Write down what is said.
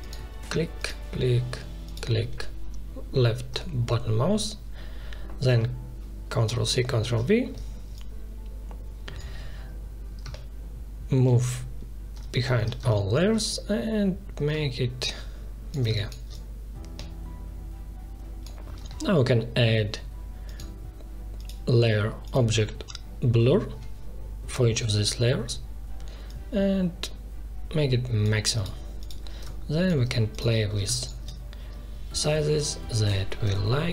click, click, click, left button mouse, then Ctrl+C, Ctrl+V, move behind all layers and make it bigger. Now we can add layer object blur for each of these layers and make it maximum. Then we can play with sizes that we like.